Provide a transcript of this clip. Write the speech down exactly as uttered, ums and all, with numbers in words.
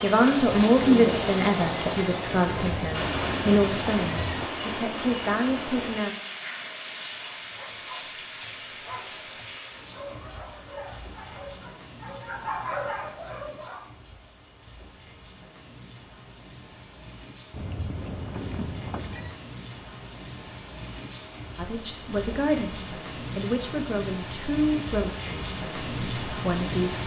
Ivan, more convinced than ever that he was Scarlet-Pimpernel in all splendour, and kept his valiant prisoner. Cottage was a garden, in which were growing two rose trees. One of these